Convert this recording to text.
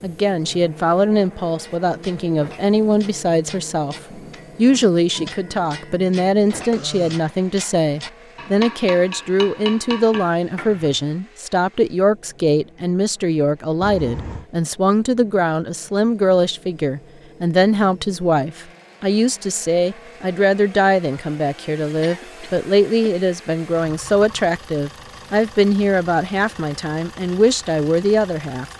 Again, she had followed an impulse without thinking of anyone besides herself. Usually she could talk, but in that instant she had nothing to say. Then a carriage drew into the line of her vision, stopped at York's gate, and Mr. York alighted and swung to the ground a slim girlish figure, and then helped his wife. I used to say I'd rather die than come back here to live, but lately it has been growing so attractive. I've been here about half my time and wished I were the other half.